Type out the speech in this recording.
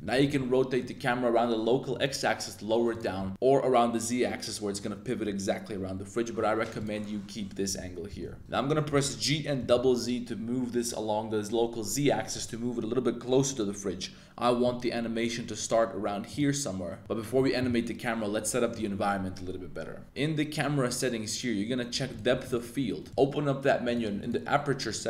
Now you can rotate the camera around the local x-axis to lower it down, or around the z-axis where it's going to pivot exactly around the fridge, but I recommend you keep this angle here. Now I'm going to press G and double Z to move this along this local z-axis to move it a little bit closer to the fridge. I want the animation to start around here somewhere, but before we animate the camera, let's set up the environment a little bit better. In the camera settings here, you're going to check depth of field. Open up that menu, and in the aperture section,